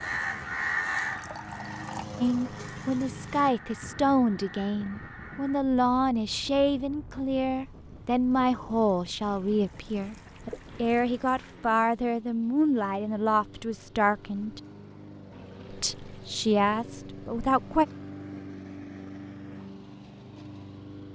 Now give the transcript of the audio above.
When the skyth is stoned again, when the lawn is shaven clear, then my hole shall reappear. But ere he got farther, the moonlight in the loft was darkened. "What?" she asked, but without quite